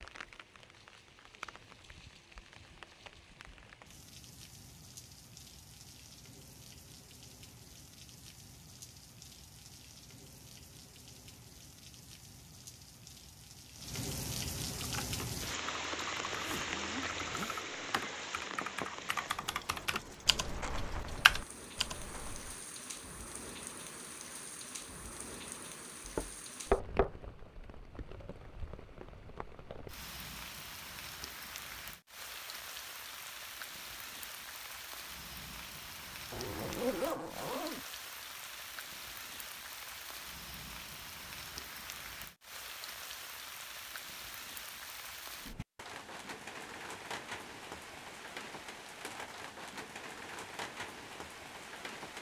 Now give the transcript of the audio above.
(no speech)